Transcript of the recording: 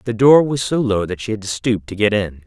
The door was so low that she had to stoop to get in.